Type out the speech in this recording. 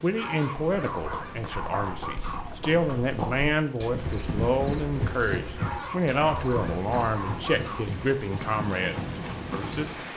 "Witty and poetical," answered Armistice. Still in that bland voice which lulled and encouraged, when it ought to have alarmed and checked his dripping comrade's verses.